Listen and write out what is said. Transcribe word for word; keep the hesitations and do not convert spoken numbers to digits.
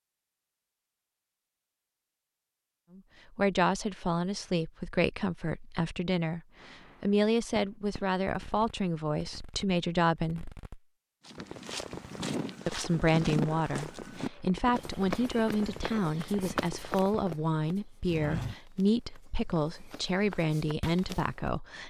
where Jos had fallen asleep with great comfort after dinner, Amelia said with rather a faltering voice to Major Dobbin, "Took some brandy and water." In fact, when he drove into town, he was as full of wine, beer, meat, pickles, cherry brandy, and tobacco